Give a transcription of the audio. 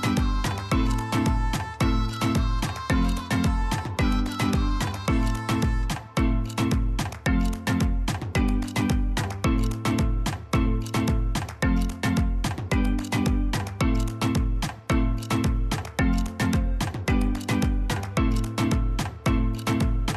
(no speech)